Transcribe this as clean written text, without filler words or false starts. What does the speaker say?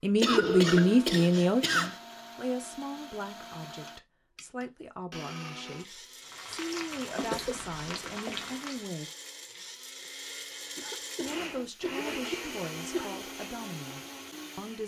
Immediately beneath me in the ocean lay a small black object, slightly oblong in shape, seemingly about the size and in every way one of those childish toys called a domino,